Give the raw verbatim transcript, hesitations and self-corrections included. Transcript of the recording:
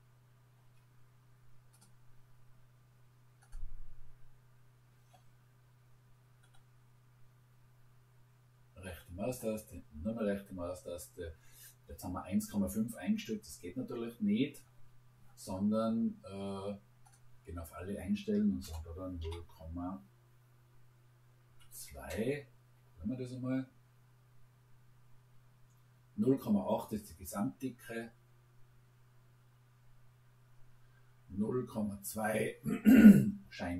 Rechte Maustaste, nochmal rechte Maustaste. Jetzt haben wir eins Komma fünf eingestellt, das geht natürlich nicht, sondern äh, gehen auf alle einstellen und sagen da dann null Komma zwei. Wenn wir das einmal. null Komma acht ist die Gesamtdicke. null Komma zwei scheint